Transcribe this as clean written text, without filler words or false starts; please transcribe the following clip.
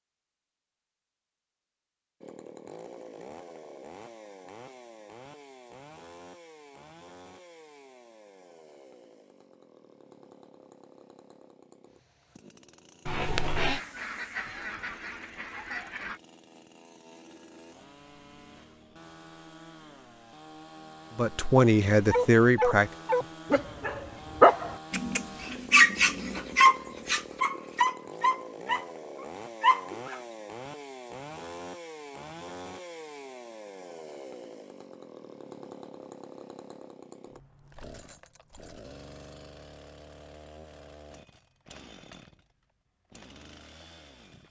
But 20 had the theory practice.